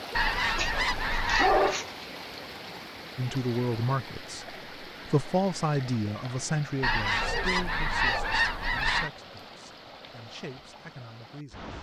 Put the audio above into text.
into the world markets, the false idea of a century ago still exists in textbooks and shapes economic reasoning.